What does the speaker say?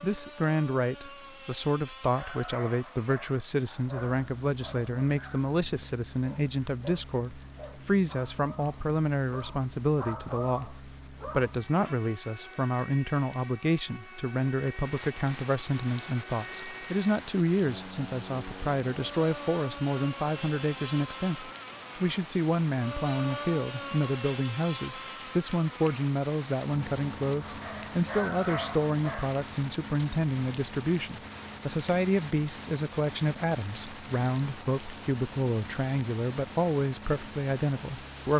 This grand right, the sort of thought which elevates the virtuous citizen to the rank of legislator and makes the malicious citizen an agent of discord, frees us from all preliminary responsibility to the law. But it does not release us from our internal obligation to render a public account of our sentiments and thoughts. It is not 2 years since I saw a proprietor destroy a forest more than 500 acres in extent. We should see one man plowing a field, another building houses, this one forging metals, that one cutting clothes, and still others storing the products and superintending the distribution. A society of beasts is a collection of atoms, round, hooked, cubical, or triangular, but always perfectly identical, working